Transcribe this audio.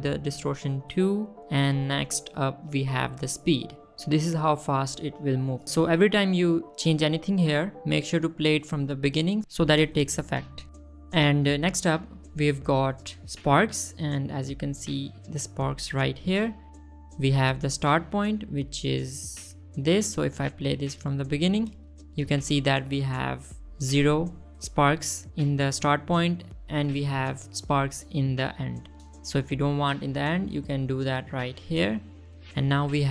the distortion 2, and next up we have the speed. So this is how fast it will move. So every time you change anything here, make sure to play it from the beginning so that it takes effect. And next up we've got sparks, and as you can see the sparks right here. We have the start point, which is this. So if I play this from the beginning, you can see that we have 0 sparks in the start point and we have sparks in the end. So if you don't want in the end, you can do that right here. And now we